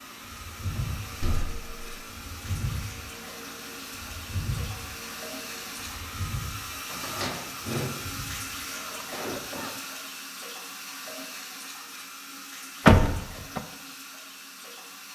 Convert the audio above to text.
(no speech)